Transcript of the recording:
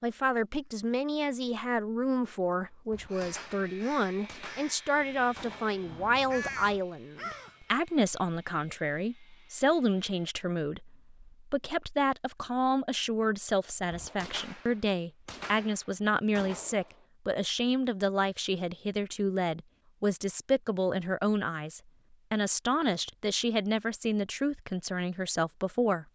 My father picked as many as he had room for, which was 31, and started off to find Wild Island. Agnes, on the contrary, seldom changed her mood, but kept that of calm, assured self-satisfaction. Her day, Agnes was not merely sick, but ashamed of the life she had hitherto led, was despicable in her own eyes, and astonished that she had never seen the truth concerning herself before.